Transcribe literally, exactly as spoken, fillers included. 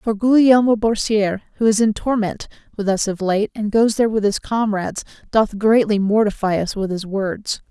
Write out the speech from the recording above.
For Guglielmo Borsier, who is in torment with us of late, and goes there with his comrades, doth greatly mortify us with his words.